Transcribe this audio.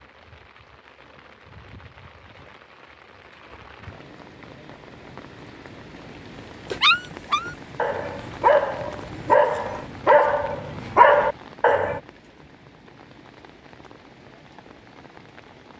(no speech)